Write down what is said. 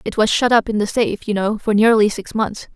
It was shut up in the safe, for nearly 6 months.